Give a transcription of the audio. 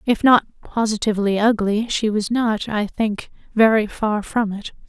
If not positively ugly, she was not, I think, very far from it.